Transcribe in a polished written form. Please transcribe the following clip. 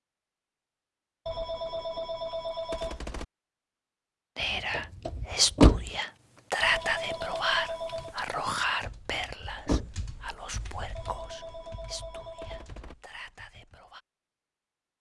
Estudia, trata de probar arrojar perlas a los puercos. Estudia, trata de probar.